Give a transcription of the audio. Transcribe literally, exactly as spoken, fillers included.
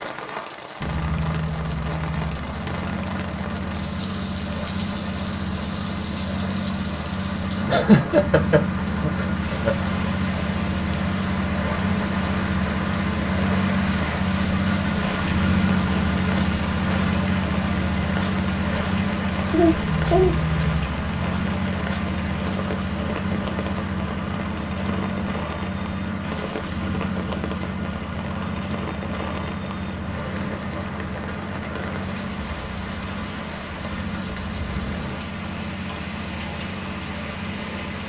(no speech)